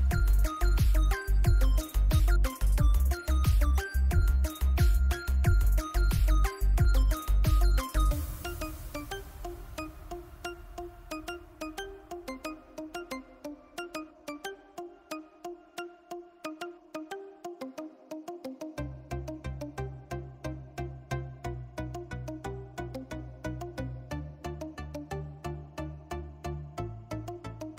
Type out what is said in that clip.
(no speech)